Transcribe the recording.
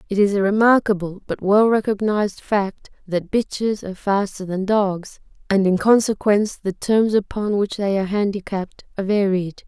It is a remarkable but well-recognized fact that bitches are faster than dogs, and in consequence the terms upon which they are handicapped are varied.